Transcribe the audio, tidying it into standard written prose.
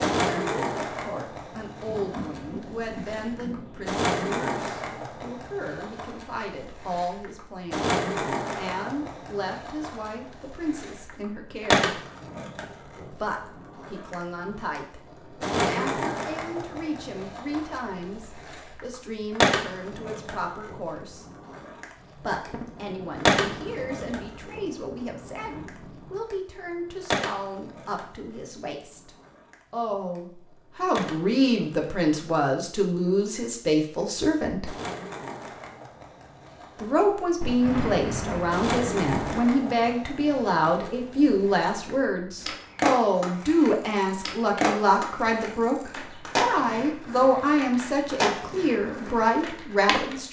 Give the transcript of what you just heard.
or an old queen who had abandoned Princess Louise. To her he confided all his plans and left his wife, the princess, in her care. But he clung on tight. After failing to reach him 3 times, the stream returned to its proper course. But anyone who hears and betrays what we have said will be turned to stone up to his waist. Oh, how grieved the prince was to lose his faithful servant. The rope was being placed around his neck when he begged to be allowed a few last words. "Oh, do ask, Lucky Luck," cried the brook. "I, though I am such a clear, bright, rapid